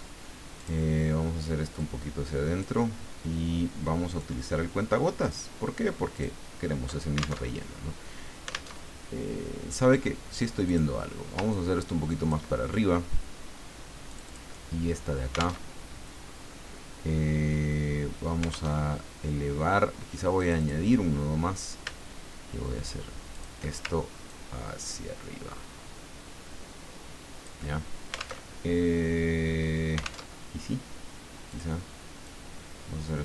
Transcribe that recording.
Vamos a hacer esto un poquito hacia adentro y vamos a utilizar el cuentagotas. ¿Por qué? Porque queremos ese mismo relleno, ¿no? Sabe que sí estoy viendo algo. Vamos a hacer esto un poquito más para arriba. Y esta de acá vamos a elevar. Quizá voy a añadir un nodo más. Y voy a hacer esto hacia arriba. ¿Ya? Y sí, quizá vamos a hacer